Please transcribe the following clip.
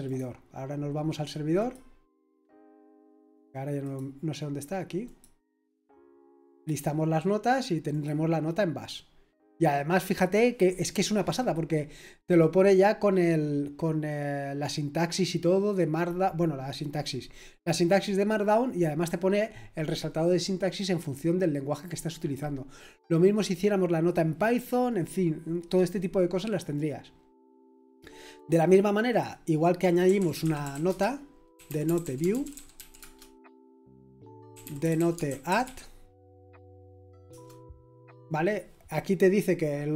servidor. Ahora nos vamos al servidor. Ahora ya no sé dónde está, aquí. Listamos las notas y tendremos la nota en Bash. Y además, fíjate que es una pasada, porque te lo pone ya con la sintaxis y todo de Markdown. Bueno, la sintaxis de Markdown, y además te pone el resultado de sintaxis en función del lenguaje que estás utilizando. Lo mismo si hiciéramos la nota en Python, en fin, todo este tipo de cosas las tendrías. De la misma manera, igual que añadimos una nota, denote view, denote add, ¿vale? Aquí te dice que